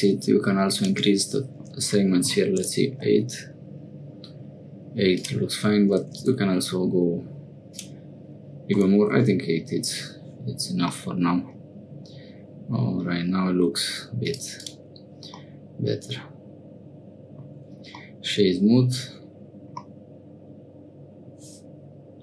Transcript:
You can also increase the segments here. Let's see, 8 looks fine, but you can also go even more. I think 8 it's enough for now. Right now it looks a bit better. Shade mode.